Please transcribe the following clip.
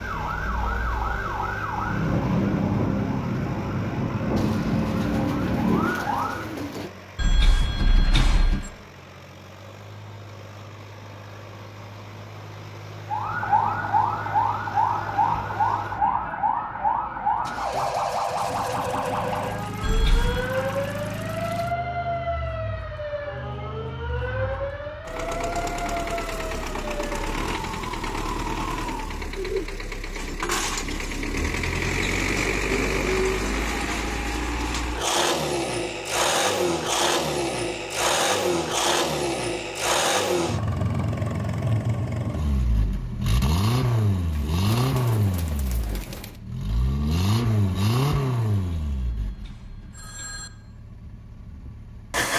(no speech)